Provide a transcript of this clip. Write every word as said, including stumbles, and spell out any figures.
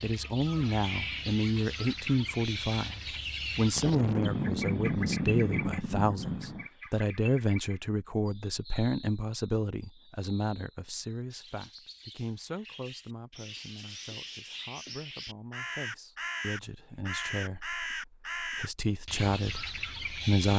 It is only now, in the year eighteen forty-five, when similar miracles are witnessed daily by thousands, that I dare venture to record this apparent impossibility as a matter of serious fact. He came so close to my person that I felt his hot breath upon my face. Rigid in his chair, his teeth chattered, and his eyes